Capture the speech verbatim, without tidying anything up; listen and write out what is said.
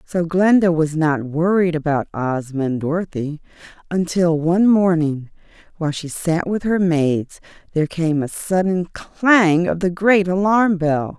So Glenda was not worried about Ozma and Dorothy until one morning, while she sat with her maids, there came a sudden clang of the great alarm bell.